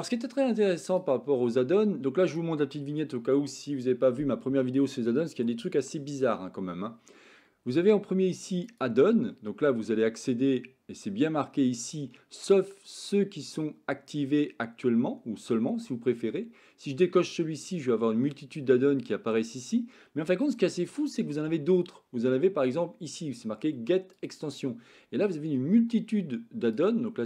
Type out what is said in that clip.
Ce qui était très intéressant par rapport aux add-ons, donc là je vous montre la petite vignette au cas où si vous n'avez pas vu ma première vidéo sur les add-ons, parce qu'il y a des trucs assez bizarres quand même. Vous avez en premier ici add-on, donc là vous allez accéder, et c'est bien marqué ici, sauf ceux qui sont activés actuellement, ou seulement si vous préférez. Si je décoche celui-ci, je vais avoir une multitude d'add-ons qui apparaissent ici. Mais en fin de compte, ce qui est assez fou, c'est que vous en avez d'autres. Vous en avez par exemple ici, c'est marqué Get Extension. Et là vous avez une multitude d'add-ons, donc là